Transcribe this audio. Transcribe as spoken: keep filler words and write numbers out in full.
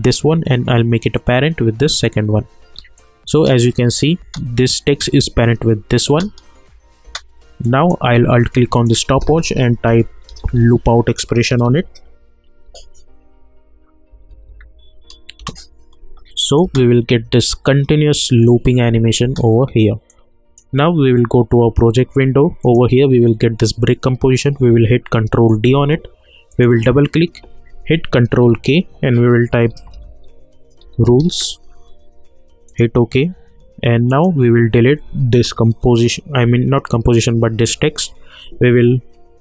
this one and I'll make it a parent with this second one. So as you can see, this text is parent with this one. Now I'll alt click on the stopwatch and type loop out expression on it. So we will get this continuous looping animation over here. Now we will go to our project window. Over here we will get this brick composition. We will hit control D on it. We will double click, hit control K, and we will type rules, hit OK, and now we will delete this composition, I mean not composition but this text. We will